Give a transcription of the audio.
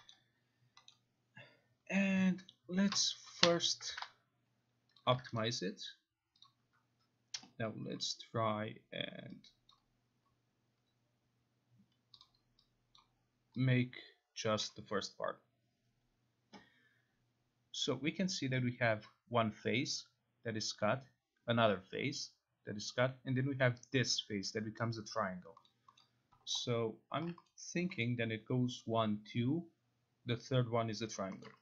And let's first optimize it. Now let's try and make just the first part. So we can see that we have one face that is cut, another face that is cut, and then we have this face that becomes a triangle. So I'm thinking that it goes 1, 2, the third one is a triangle.